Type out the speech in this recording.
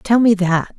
Tell me that.